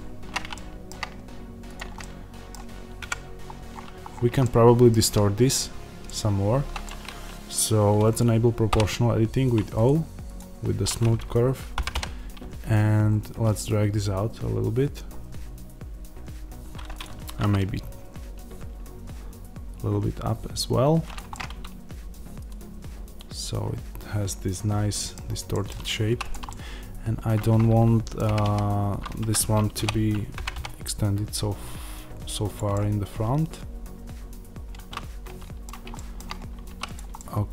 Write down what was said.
We can probably distort this some more. So let's enable proportional editing with O, with the smooth curve, and let's drag this out a little bit, and maybe a little bit up as well, so it has this nice distorted shape. And I don't want this one to be extended so far in the front.